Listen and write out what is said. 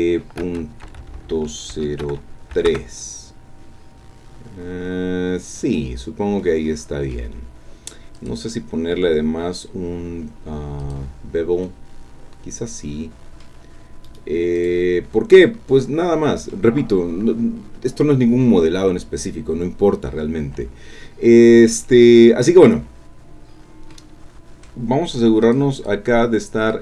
0.03. Sí, supongo que ahí está bien. No sé si ponerle además un bevel. Quizás sí. ¿Por qué? Pues nada más. Repito, esto no es ningún modelado en específico. No importa realmente. Así que bueno. Vamos a asegurarnos acá de estar